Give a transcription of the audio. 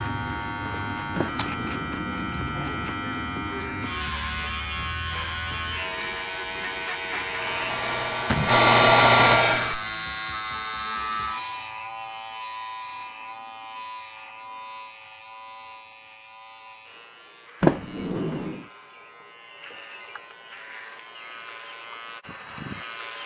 (no speech)